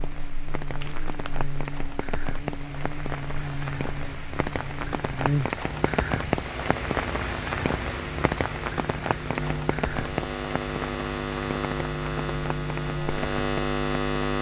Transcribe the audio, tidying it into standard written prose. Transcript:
(no speech)